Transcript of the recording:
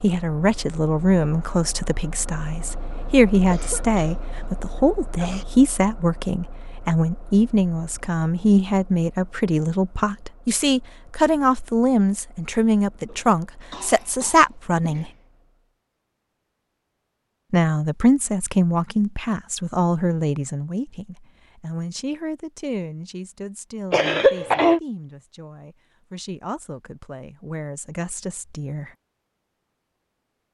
He had a wretched little room close to the pigsties. Here he had to stay, but the whole day he sat working, and when evening was come, he had made a pretty little pot. You see, cutting off the limbs and trimming up the trunk sets the sap running. Now the princess came walking past with all her ladies-in-waiting, and when she heard the tune, she stood still and her face beamed with joy, for she also could play Where's Augustus Dear?